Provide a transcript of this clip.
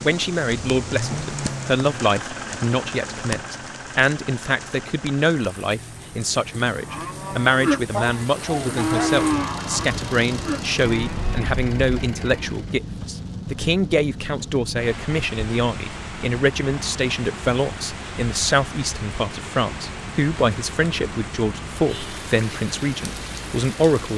When she married Lord Blessington, her love life had not yet commenced, and in fact there could be no love life in such a marriage with a man much older than herself, scatterbrained, showy, and having no intellectual gifts. The king gave Count d'Orsay a commission in the army, in a regiment stationed at Valence, in the southeastern part of France, who, by his friendship with George IV, then Prince Regent, was an oracle